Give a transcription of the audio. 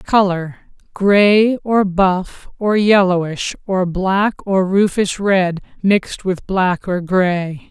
Color: gray or buff or yellowish or black or rufus red mixed with black or gray.